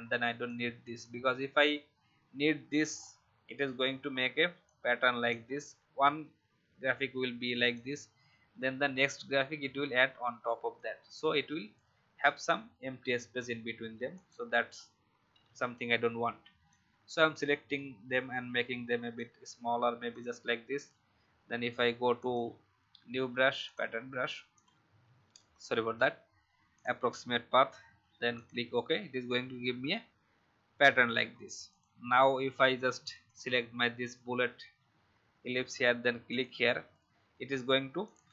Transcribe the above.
then I don't need this, because if I need this, it is going to make a pattern like this. One graphic will be like this, then the next graphic it will add on top of that, so it will have some empty space in between them. So that's something I don't want. So I'm selecting them and making them a bit smaller, maybe just like this. Then if I go to new brush, pattern brush, sorry about that, approximate path, then click OK, it is going to give me a pattern like this. Now if I just select this bullet ellipse here, then click here, it is going to